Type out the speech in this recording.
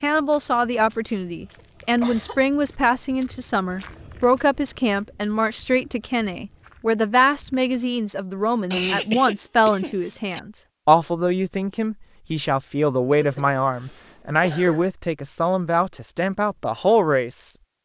Hannibal saw the opportunity, and when spring was passing into summer, broke up his camp and marched straight to Cannae, where the vast magazines of the Romans at once fell into his hands. Awful though you think him, he shall feel the weight of my arm, and I herewith take a solemn vow to stamp out the whole race.